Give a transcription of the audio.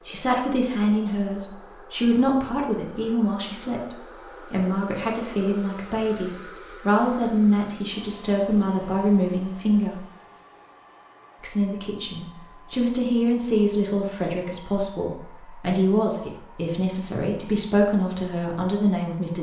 She sat with his hand in hers. She would not part with it even while she slept, and Margaret had to feed him like a baby, rather than that he should disturb her mother by removing a finger. In the kitchen, she was to hear and see as little of Frederick as possible, and he was, if necessary, to be spoken of to her under the name of Mr.